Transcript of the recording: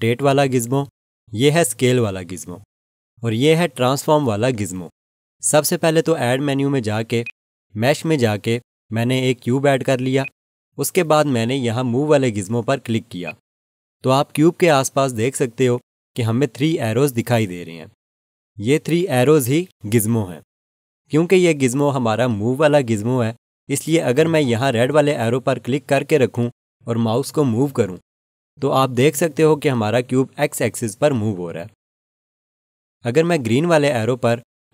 Rotate वाला Gizmo, ये है स्केल वाला गिज़्मो और ये है ट्रांसफॉर्म वाला गिज़्मो। सबसे पहले तो ऐड मेन्यू में जाके मैश में जाके मैंने एक क्यूब ऐड कर लिया। उसके बाद मैंने यहाँ मूव वाले गिज़्मो पर क्लिक किया तो आप क्यूब के आसपास देख सकते हो कि हमें 3 एरोज़ दिखाई दे रहे हैं। ये 3 एरोज़ ही गिज़्मो हैं। क्योंकि ये गिज़्मो हमारा मूव वाला गिज़्मो है, इसलिए अगर मैं यहाँ रेड वाले एरो पर क्लिक करके रखूँ और माउस को मूव करूँ तो आप देख सकते हो कि हमारा क्यूब एक्स एक्सिस पर मूव हो रहा है। अगर मैं ग्रीन वाले एरो पर